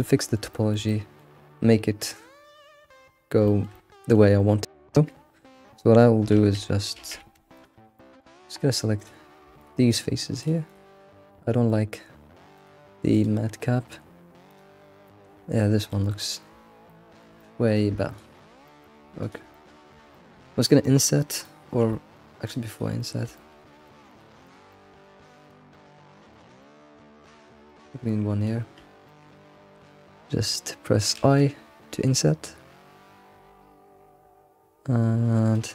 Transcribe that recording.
fix the topology, make it go the way I want it to. So what I will do is just gonna select these faces here. I don't like the matte cap. Yeah, this one looks way better. Okay. I was gonna inset, or actually before I inset, green one here. Just press I to inset. And